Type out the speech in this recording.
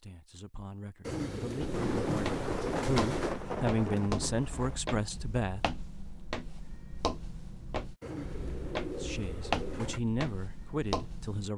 Dances upon record. Who, having been sent for express to Bath, chaise, which he never quitted till his